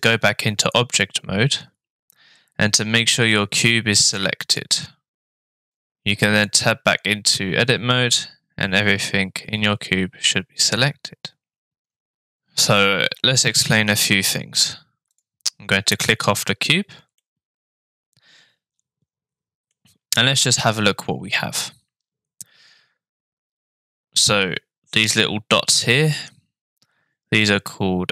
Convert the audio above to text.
go back into object mode and to make sure your cube is selected. You can then tab back into edit mode and everything in your cube should be selected. So let's explain a few things. I'm going to click off the cube and let's just have a look what we have. So these little dots here, these are called